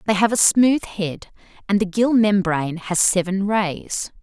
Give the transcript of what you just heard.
They have a smooth head, and the gill membrane has 7 rays.